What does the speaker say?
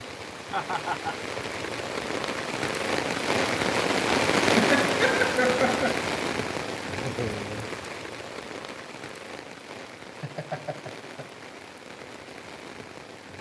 (no speech)